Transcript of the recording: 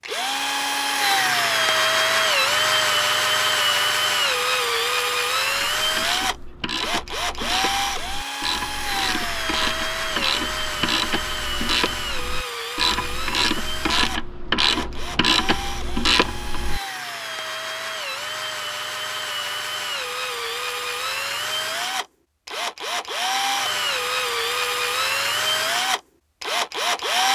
(no speech)